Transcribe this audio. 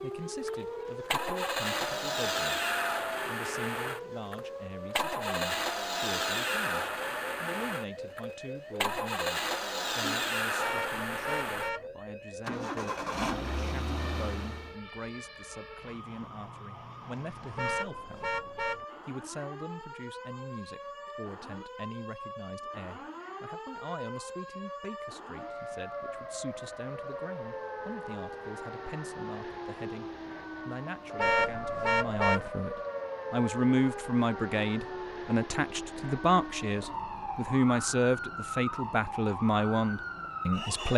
They consisted of a couple of comfortable bedrooms, and a single, large, airy sitting room, cheerfully furnished, and illuminated by 2 broad windows, slightly struck on the shoulder by a Drizang bullet that shattered the bone and grazed the subclavian artery. When left to himself, however, he would seldom produce any music, or attempt any recognised air. "I have my eye on a suite in Baker Street," he said, "which would suit us down to the ground." One of the articles had a pencil mark at the heading, and I naturally began to run my eye through it. I was removed from my brigade and attached to the Berkshires, with whom I served at the fatal Battle of Maiwand.